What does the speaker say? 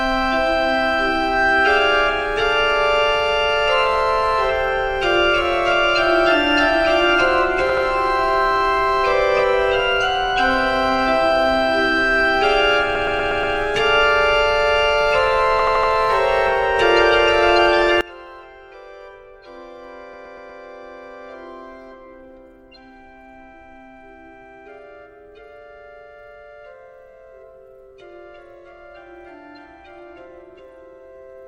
(no speech)